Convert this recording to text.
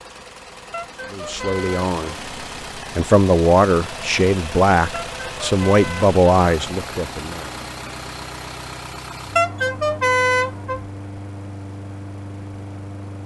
Move slowly on, and from the water, shaded black, some white bubble eyes looked at the men.